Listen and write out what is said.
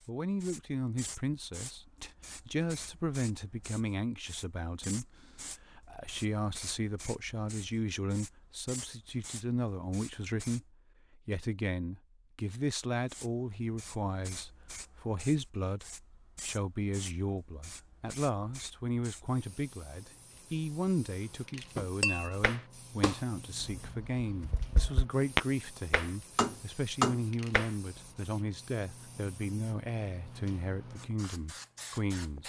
But when he looked in on his princess, just to prevent her becoming anxious about him, she asked to see the potsherd as usual and substituted another on which was written, "Yet again, give this lad all he requires, for his blood shall be as your blood." At last, when he was quite a big lad, he one day took his bow and arrow and went out to seek for game. This was a great grief to him, especially when he remembered that on his death there would be no heir to inherit the kingdom. Queens